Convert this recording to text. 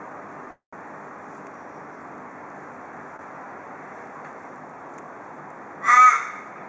(no speech)